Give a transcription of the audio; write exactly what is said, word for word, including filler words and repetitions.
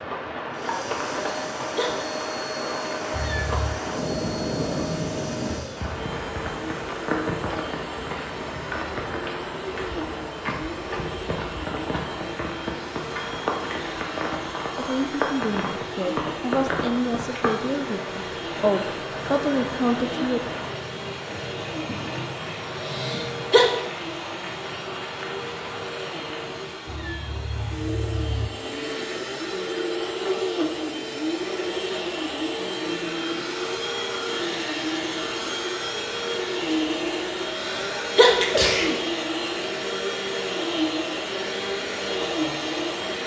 Thank you for being here. Have lost any recipe ideas with you? Oh, thought I counted you.